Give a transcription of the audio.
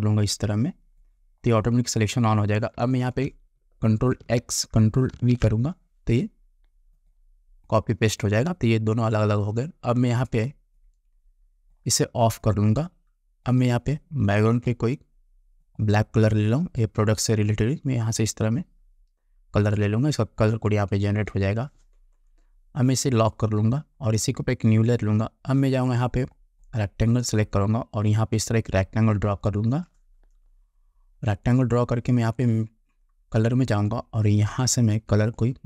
करूँगा इस तरह में तो ये ऑटोमेटिक सिलेक्शन ऑन हो जाएगा। अब मैं यहाँ पे Ctrl+X Ctrl+V करूँगा तो ये कॉपी पेस्ट हो जाएगा। तो ये दोनों अलग अलग हो गए। अब मैं यहाँ पे इसे ऑफ कर लूँगा। अब मैं यहाँ पे बैकग्राउंड पे कोई ब्लैक कलर ले लूँ, ये प्रोडक्ट से रिलेटेड मैं यहाँ से इस तरह में कलर ले लूँगा, इसका कलर कोड यहाँ पे जनरेट हो जाएगा। अब मैं इसे लॉक कर लूँगा और इसी को पे एक न्यू लेयर लूँगा। अब मैं जाऊँगा यहाँ पे रेक्टेंगल सेलेक्ट करूँगा और यहाँ पे इस तरह एक रेक्टेंगल ड्रॉ कर लूँगा। रेक्टेंगल ड्रॉ करके मैं यहाँ पे कलर में जाऊँगा और यहाँ से मैं कलर कोई